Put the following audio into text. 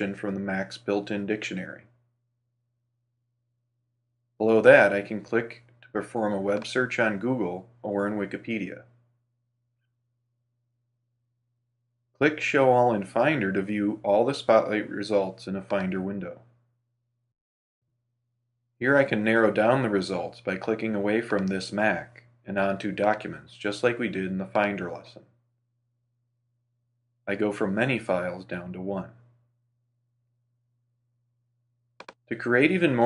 from the Mac's built-in dictionary. Below that, I can click to perform a web search on Google or in Wikipedia. Click Show All in Finder to view all the Spotlight results in a Finder window. Here I can narrow down the results by clicking away from This Mac and onto Documents, just like we did in the Finder lesson. I go from many files down to one. To create even more